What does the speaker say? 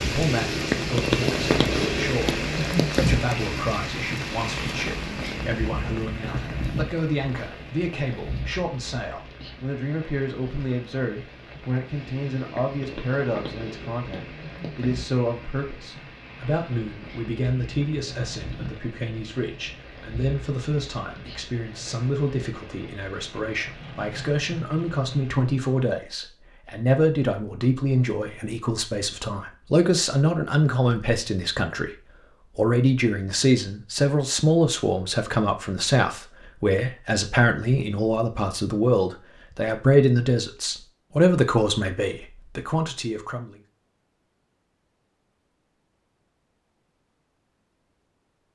Format of the voice, sure. Such a babble of cries issued at once from the ship, everyone hallooing out. Let go the anchor, via cable, shorten sail. When the dream appears openly absurd, when it contains an obvious paradox in its content, it is so of purpose. About noon, we began the tedious ascent of the Peuquenes Ridge, and then for the first time experienced some little difficulty in our respiration. My excursion only cost me 24 days, and never did I more deeply enjoy an equal space of time. Locusts are not an uncommon pest in this country. Already during the season, several smaller swarms have come up from the south, where, as apparently in all other parts of the world, they are bred in the deserts. Whatever the cause may be, the quantity of crumbling